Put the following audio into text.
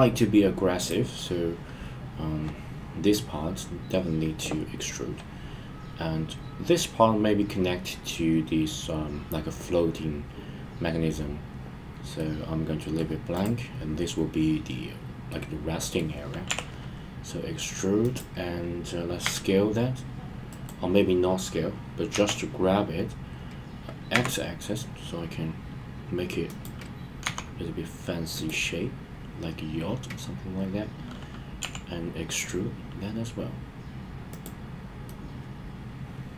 like to be aggressive, so this part definitely need to extrude, and this part may be connected to this like a floating mechanism, so I'm going to leave it blank, and this will be the resting area. So extrude, and let's scale that, or maybe not scale, but just to grab it, x-axis, so I can make it a little bit fancy shape, like a yacht or something like that, and extrude that as well.